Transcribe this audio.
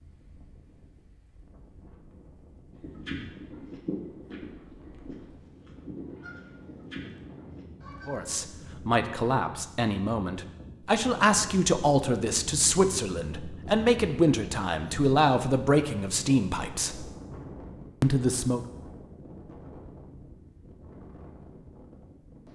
Horse might collapse any moment. I shall ask you to alter this to Switzerland and make it winter time to allow for the breaking of steam pipes. Into the smoke.